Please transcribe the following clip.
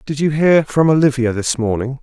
Did you hear from Olivia this morning?